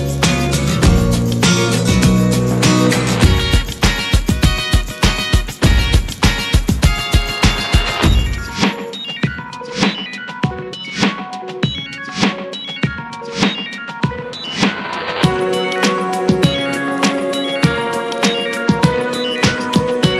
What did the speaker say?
(no speech)